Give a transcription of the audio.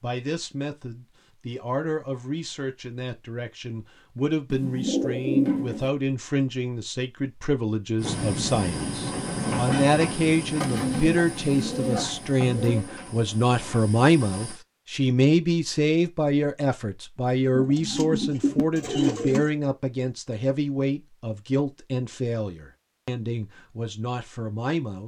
By this method, the ardor of research in that direction would have been restrained without infringing the sacred privileges of science. On that occasion, the bitter taste of a stranding was not for my mouth. She may be saved by your efforts, by your resource and fortitude bearing up against the heavy weight of guilt and failure. Stranding was not for my mouth.